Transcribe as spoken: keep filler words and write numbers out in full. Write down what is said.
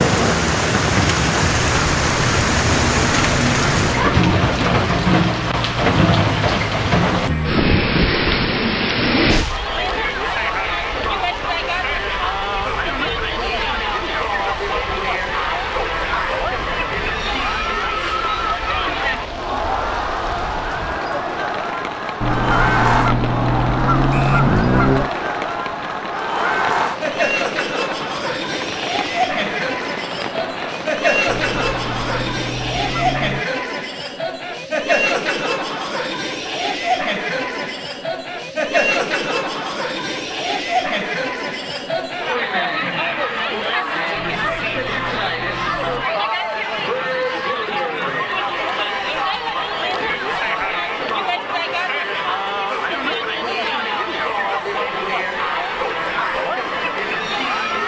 (no speech)